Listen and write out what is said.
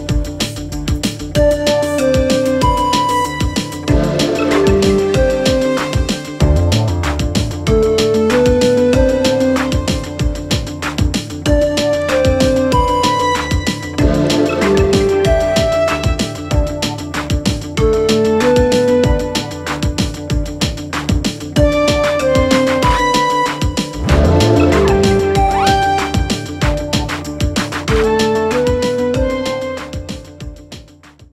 (no speech)